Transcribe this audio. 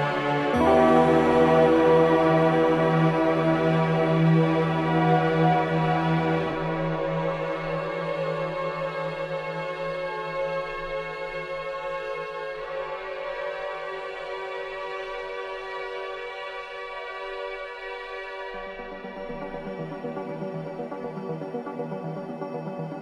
(no speech)